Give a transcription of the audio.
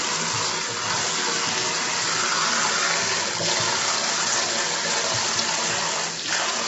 (no speech)